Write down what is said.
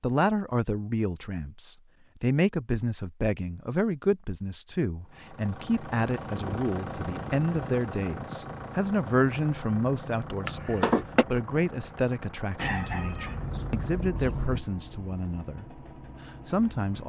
The latter are the real tramps. They make a business of begging, a very good business too, and keep at it as a rule to the end of their days. Has an aversion from most outdoor sports, but a great aesthetic attraction to nature. Exhibited their persons to one another. Sometimes